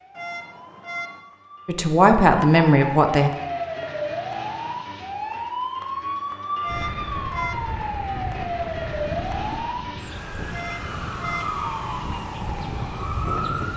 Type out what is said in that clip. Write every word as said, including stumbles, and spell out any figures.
To wipe out the memory of what they